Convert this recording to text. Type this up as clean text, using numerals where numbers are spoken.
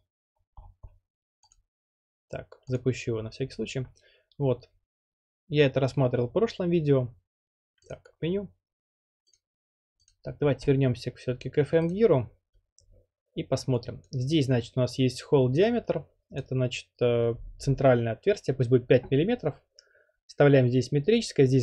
Так, запущу его на всякий случай. Вот. Я это рассматривал в прошлом видео. Так, меню. Так, давайте вернемся все-таки к FM Gear и посмотрим. Здесь, значит, у нас есть hole диаметр. Это, значит, центральное отверстие, пусть будет 5 мм. Вставляем здесь метрическое, здесь